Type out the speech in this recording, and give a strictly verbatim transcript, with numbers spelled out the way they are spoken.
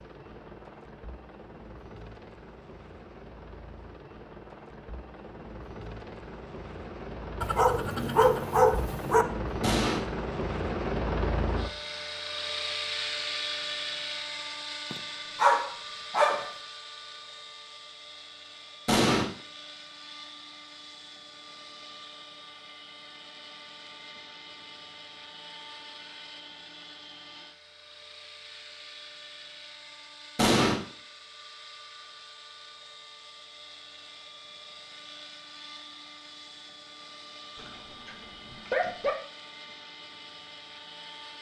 (no speech)